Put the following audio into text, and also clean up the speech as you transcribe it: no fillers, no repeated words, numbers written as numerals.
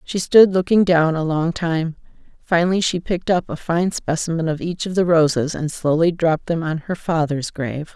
She stood looking down a long time. Finally, she picked up a fine specimen of each of the roses and slowly dropped them on her father's grave.